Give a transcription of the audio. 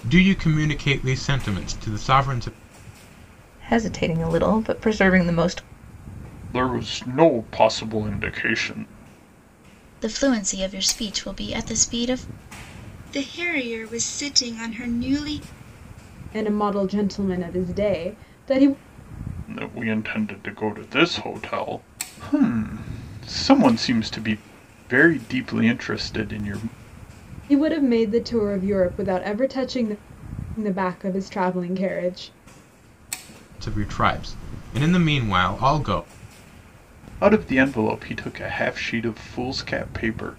Do you communicate these sentiments to the sovereigns of... Hesitating a little, but preserving the most... There was no possible indication. The fluency of your speech will be at the speed of... The Harrier was sitting on her newly... And a model gentleman of his day, that he... That we intended to go to this hotel. Someone seems to be very deeply interested in your... He would have made the tour of Europe without ever touching the back of his traveling carriage. ...of your tribes, and in the meanwhile, I'll go. Out of the envelope he took a half sheet of foolscap paper.